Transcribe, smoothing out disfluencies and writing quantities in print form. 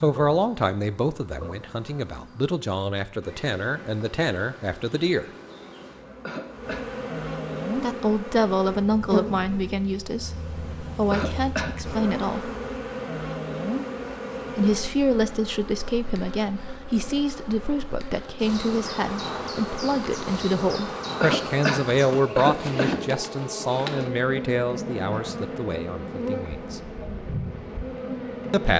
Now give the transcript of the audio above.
So for a long time, both of them went hunting about, Little John after the tanner, and the tanner after the deer. That old devil of an uncle of mine began Eustace. Oh, I can't explain it all. In his fear lest it should escape him again, he seized the first book that came to his hand and plugged it into the hole. Fresh cans of ale were brought, and with jest and song and merry tales the hours slipped away on fleeting wings. The past